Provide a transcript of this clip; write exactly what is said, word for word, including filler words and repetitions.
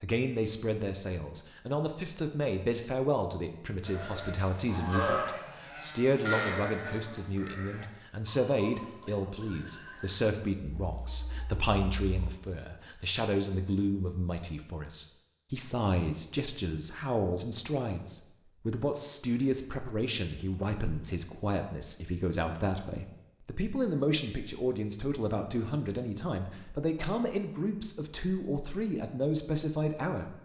Again they spread their sails, and on the fifth of May bid farewell to the primitive hospitalities of Newport, steered along the rugged coasts of New England, and surveyed, ill-pleased, the surf-beaten rocks, the pine-tree and the fir, the shadows and the gloom of mighty forests. He sighs, gestures, howls, and strides. With what studious preparation he ripens his quietness if he goes out that way. The people in the motion picture audience total about two hundred any time, but they come in groups of two or three at no specified hour.